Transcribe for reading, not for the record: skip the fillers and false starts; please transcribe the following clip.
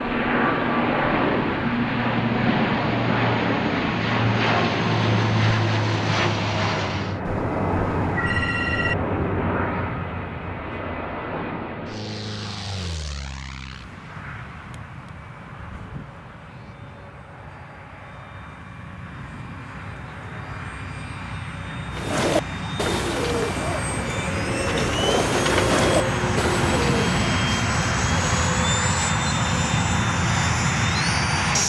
(no speech)